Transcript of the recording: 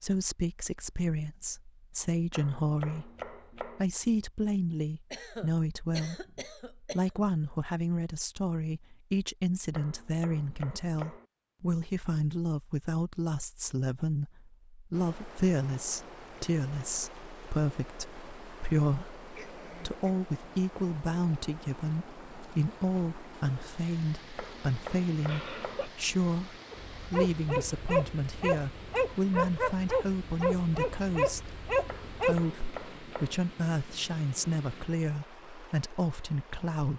So speaks experience, sage and hoary. I see it plainly, know it well, like one who, having read a story, each incident therein can tell. Will he find love without lust's leaven, love fearless, tearless, perfect, pure, to all with equal bounty given, in all unfeigned, unfailing, sure? Leaving disappointment here, will man find hope on yonder coast? Hope which on earth shines never clear, and oft in cloud